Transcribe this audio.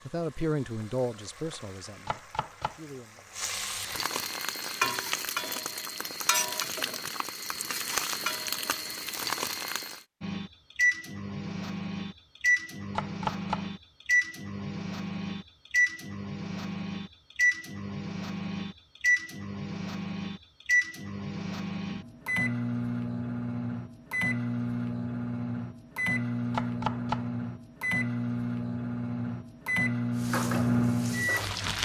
without appearing to indulge his personal resentment.